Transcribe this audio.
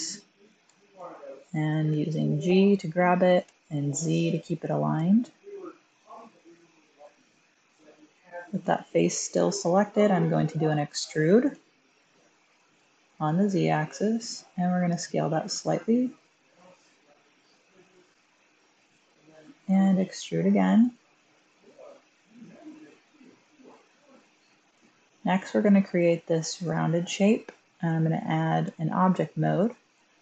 and using G to grab it and Z to keep it aligned. With that face still selected, I'm going to do an extrude on the Z axis, and we're going to scale that slightly and extrude again. Next, we're going to create this rounded shape, and I'm going to add an object mode.